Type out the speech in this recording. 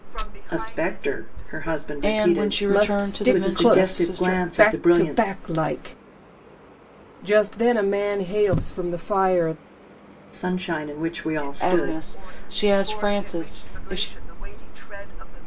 A spectre, her husband repeated. And when she returned to the with a suggestive glance at the brilliant back-like. Just then a man hails from the fire. Sunshine in which we all stood. Agnes, she asked Francis if she